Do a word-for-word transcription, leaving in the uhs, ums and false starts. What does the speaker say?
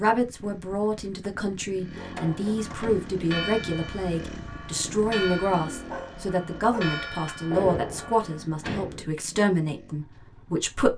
Rabbits were brought into the country, and these proved to be a regular plague, destroying the grass, so that the government passed a law that squatters must help to exterminate them, which put